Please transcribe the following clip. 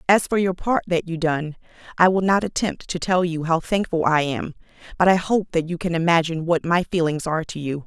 As for your part that you done, I will not attempt to tell you how thankful I am, but I hope that you can imagine what my feelings are to you.